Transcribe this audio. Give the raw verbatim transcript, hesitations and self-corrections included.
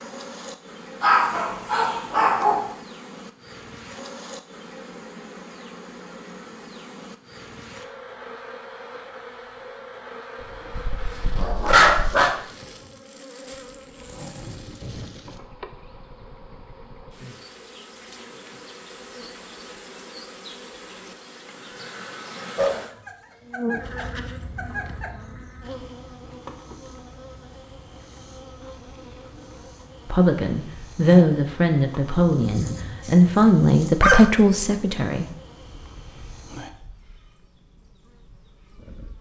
Republican, though the friend of Napoleon, and finally the perpetual secretary.